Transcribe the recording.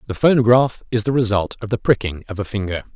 The phonograph is the result of the pricking of a finger.